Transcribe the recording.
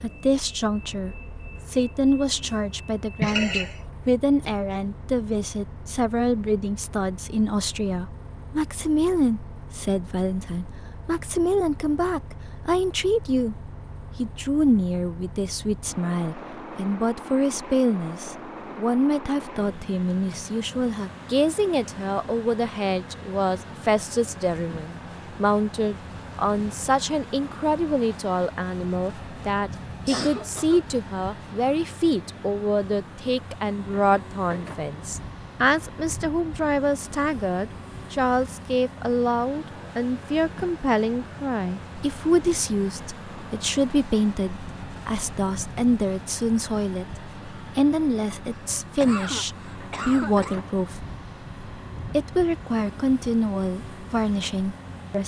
At this juncture, Satan was charged by the Grand Duke with an errand to visit several breeding studs in Austria. "Maximilian," said Valentine, "Maximilian, come back! I entreat you!" He drew near with a sweet smile, and but for his paleness, one might have thought him in his usual habit. Gazing at her over the hedge was Festus Derriman, mounted on such an incredibly tall animal that he could see to her very feet over the thick and broad thorn fence. As Mr. Hoopdriver staggered, Charles gave a loud and fear-compelling cry. If wood is used, it should be painted, as dust and dirt soon soil it, and unless it's finished, be waterproof. It will require continual varnishing.